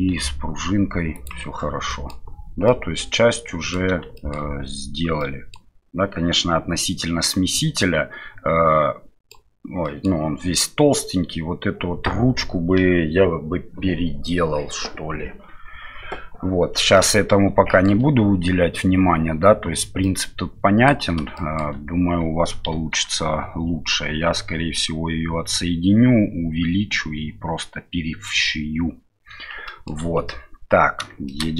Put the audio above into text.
И с пружинкой все хорошо. Да, то есть часть уже сделали. Да, конечно, относительно смесителя. Он весь толстенький. Вот эту вот ручку я бы переделал, что ли. Вот, сейчас этому пока не буду уделять внимания, да, то есть принцип тут понятен. Думаю, у вас получится лучше. Я, скорее всего, ее отсоединю, увеличу и просто перевшью. Вот, так, едем.